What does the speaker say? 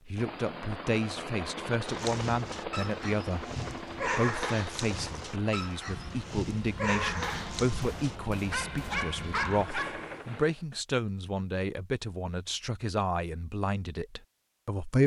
He looked up with dazed face, first at one man, then at the other. Both their faces blazed with equal indignation. Both were equally speechless with wrath. In breaking stones one day, a bit of one had struck his eye and blinded it.